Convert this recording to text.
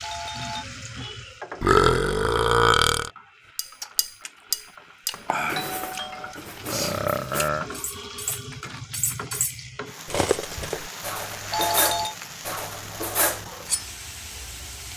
(no speech)